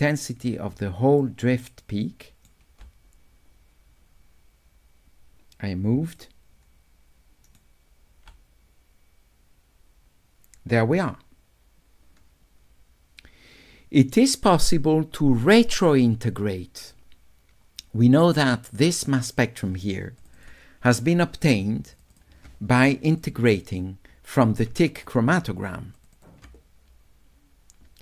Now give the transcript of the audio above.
intensity of the whole drift peak. I moved. There we are. It is possible to retrointegrate. We know that this mass spectrum here has been obtained by integrating from the TIC chromatogram.